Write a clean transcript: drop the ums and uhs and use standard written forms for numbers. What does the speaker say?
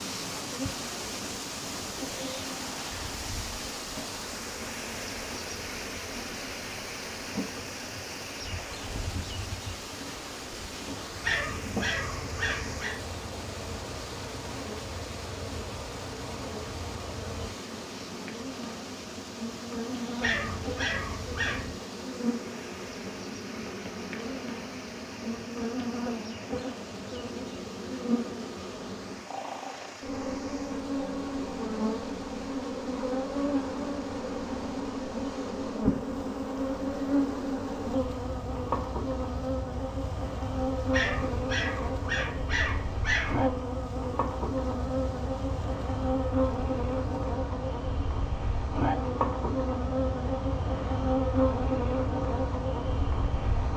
(no speech)